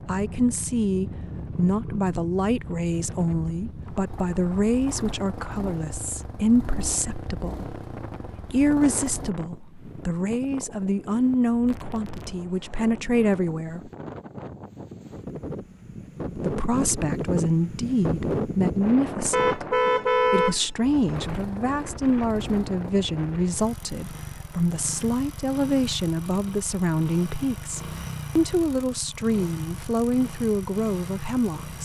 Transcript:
I can see not by the light rays only, but by the rays which are colorless, imperceptible, irresistible, the rays of the unknown quantity which penetrate everywhere. The prospect was indeed magnificent. It was strange what a vast enlargement of vision resulted from the slight elevation above the surrounding peaks into a little stream flowing through a grove of hemlocks.